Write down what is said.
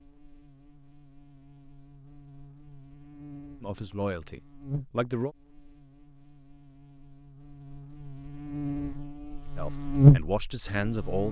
of his loyalty, like the robe and washed his hands of all